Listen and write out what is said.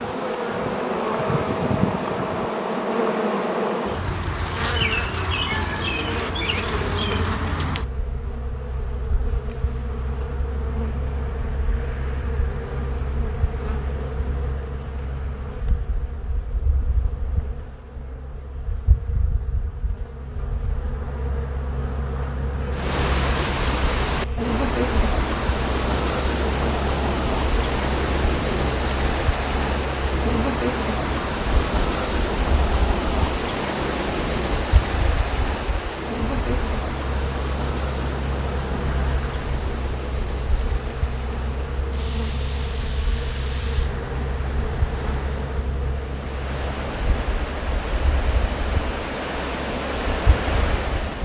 (no speech)